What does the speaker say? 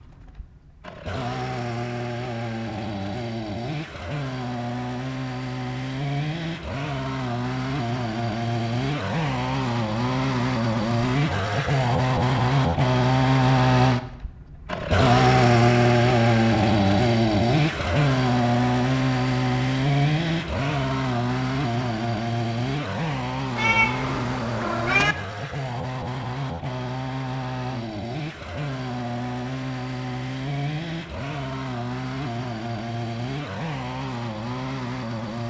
(no speech)